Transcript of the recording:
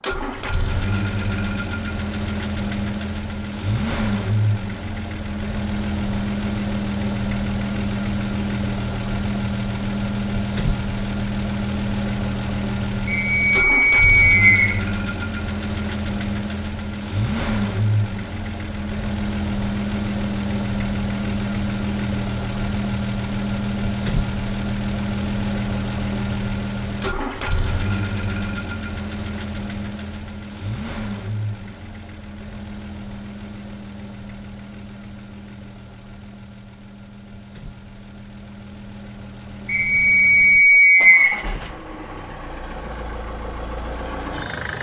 (no speech)